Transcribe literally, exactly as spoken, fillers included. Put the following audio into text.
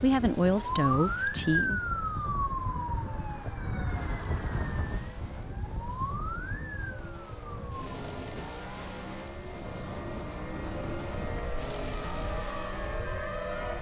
We have an oil stove, tea.